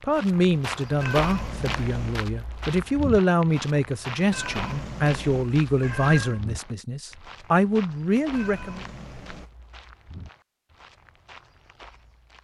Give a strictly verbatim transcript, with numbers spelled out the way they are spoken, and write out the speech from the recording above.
"Pardon me, Mister Dunbar," said the young lawyer, "but if you will allow me to make a suggestion, as your legal advisor in this business, I would really recommend..."